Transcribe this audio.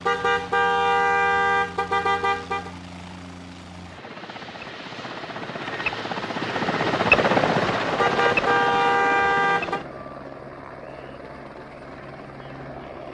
(no speech)